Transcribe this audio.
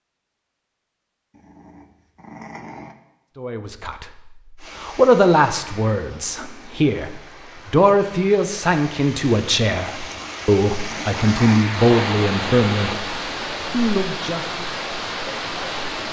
Story was cut. What are the last words? Here. Dorothea sank into a chair. Oh, I continued boldly and firmly. You look just